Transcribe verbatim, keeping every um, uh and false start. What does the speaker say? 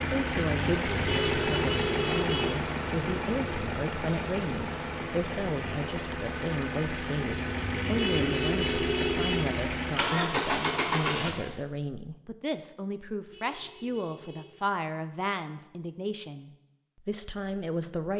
Also, I did have a friend who we both, like when it rains, their cells are just the same both days. Only in the one case, the fine weather has not injured them, and in the other, the rainy. But this only proved fresh fuel for the fire of Van's indignation. This time it was the right